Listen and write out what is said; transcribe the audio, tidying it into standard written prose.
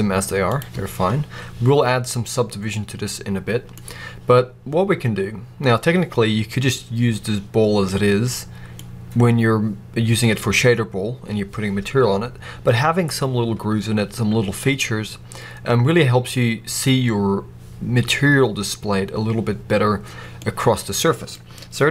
them as they are, they're fine. We'll add some subdivision to this in a bit. But what we can do, now technically you could just use this ball as it is when you're using it for shader ball and you're putting material on it, but having some little grooves in it, some little features, really helps you see your material displayed a little bit better across the surface. So